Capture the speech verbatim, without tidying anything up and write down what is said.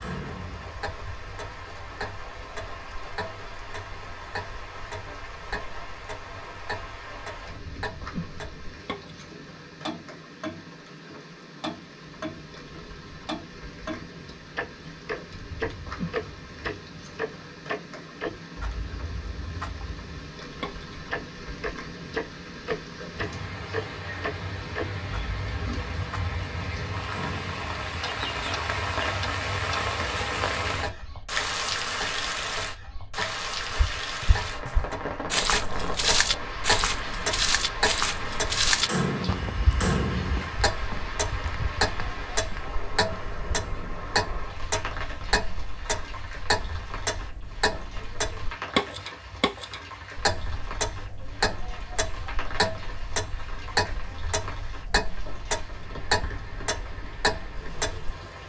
(no speech)